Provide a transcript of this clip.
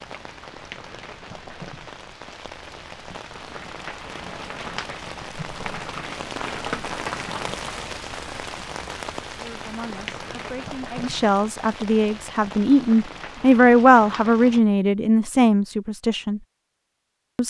Among us of breaking eggshells after the eggs have been eaten may very well have originated in the same superstition. Those